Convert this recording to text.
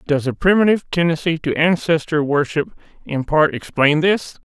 Does a primitive tendency to ancestor worship in part explain this?